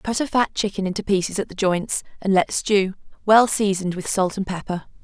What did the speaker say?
Cut a fat chicken into pieces at the joints and let stew, well seasoned with salt and pepper.